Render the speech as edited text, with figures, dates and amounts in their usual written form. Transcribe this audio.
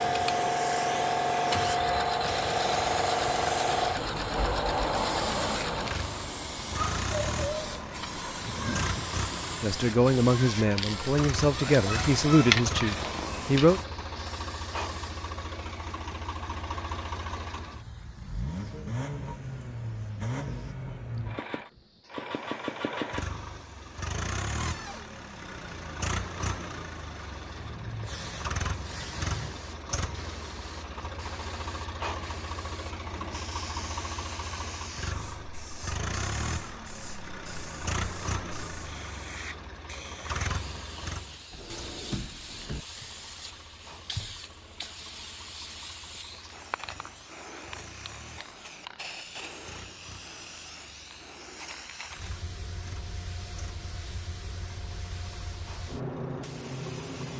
After going among his men and pulling himself together, he saluted his chief. He wrote,